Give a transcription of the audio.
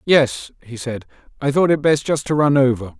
"Yes," he said. "I thought it best just to run over."